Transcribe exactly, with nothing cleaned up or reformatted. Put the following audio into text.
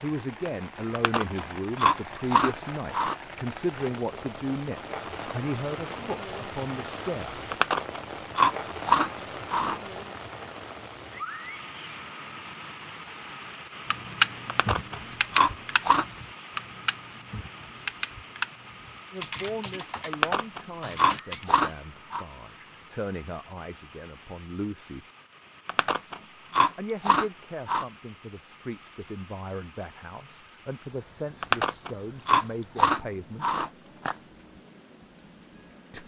He was again alone in his room as the previous night, considering what to do next, when he heard a foot upon the stair. "I have borne this a long time," said Madame Defarge, turning her eyes again upon Lucy. And yet he did care something for the streets that environed that house, and for the senseless stones that made their pavements.